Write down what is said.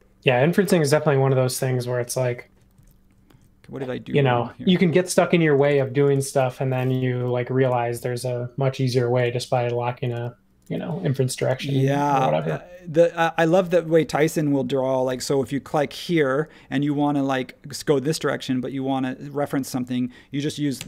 Yeah, inferencing is definitely one of those things where it's like, what did I do? You know, you can get stuck in your way of doing stuff, and then you like realize there's a much easier way just by locking a, you know, inference direction. Yeah, or whatever. I love the way Tyson will draw, like, so if you click here and you want to like go this direction, but you want to reference something, you just use